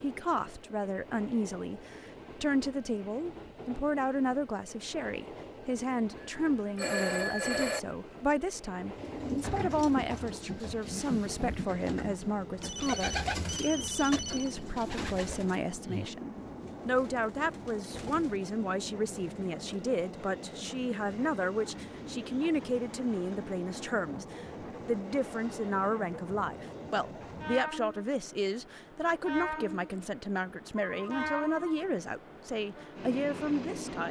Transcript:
He coughed rather uneasily, turned to the table, and poured out another glass of sherry, his hand trembling a little as he did so. By this time, in spite of all my efforts to preserve some respect for him as Margaret's father, he had sunk to his proper place in my estimation. No doubt that was one reason why she received me as she did, but she had another which she communicated to me in the plainest terms: the difference in our rank of life. Well, the upshot of this is that I could not give my consent to Margaret's marrying until another year is out, say, a year from this time.